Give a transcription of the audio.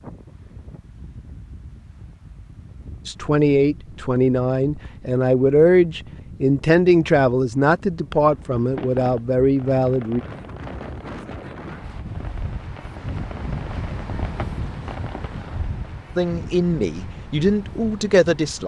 28, 29, and I would urge intending travelers not to depart from it without very valid reasons. Thing in me you didn't altogether dislike.